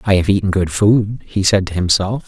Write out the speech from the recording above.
"I have eaten good food," he said to himself.